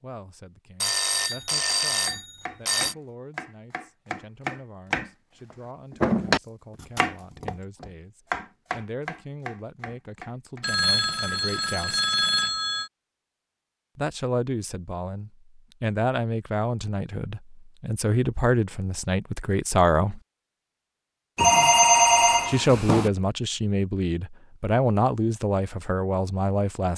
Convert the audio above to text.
Well, said the king, let us try that all the lords, knights, and gentlemen of arms should draw unto a castle called Camelot in those days, and there the king would let make a council general and a great joust. That shall I do, said Balin, and that I make vow unto knighthood. And so he departed from this knight with great sorrow. She shall bleed as much as she may bleed, but I will not lose the life of her whiles my life lasts.